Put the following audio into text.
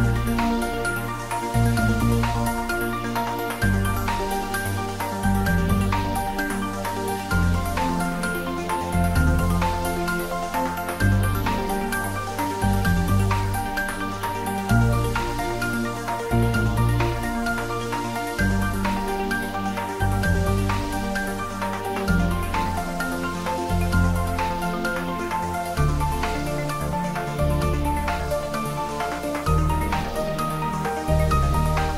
(no speech)